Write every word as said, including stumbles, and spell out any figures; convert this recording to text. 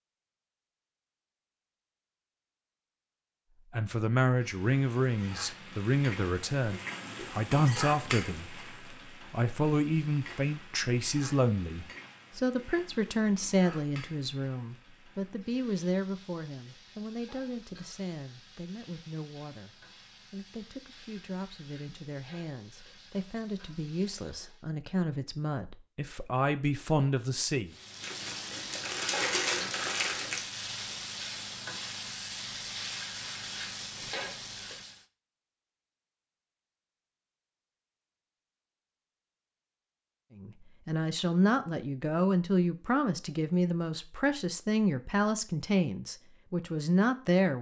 And for the marriage ring of rings, the ring of the return, I dance after thee, I follow even faint traces lonely. So the prince returned sadly into his room, but the bee was there before him, and when they dug into the sand they met with no water, and if they took a few drops of it into their hands they found it to be useless on account of its mud. If I be fond of the sea, and I shall not let you go until you promise to give me the most precious thing your palace contains, which was not there